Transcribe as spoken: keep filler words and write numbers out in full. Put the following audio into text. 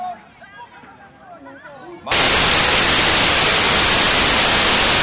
(no speech)